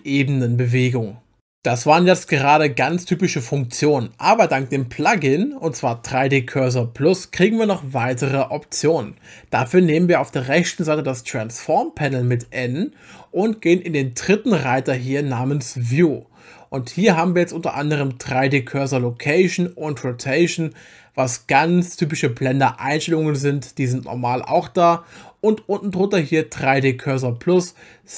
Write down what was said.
Ebenenbewegung. Das waren jetzt gerade ganz typische Funktionen, aber dank dem Plugin, und zwar 3D Cursor Plus, kriegen wir noch weitere Optionen. Dafür nehmen wir auf der rechten Seite das Transform Panel mit N und gehen in den dritten Reiter hier namens View. Und hier haben wir jetzt unter anderem 3D Cursor Location und Rotation, was ganz typische Blender-Einstellungen sind, die sind normal auch da. Und unten drunter hier 3D Cursor Plus,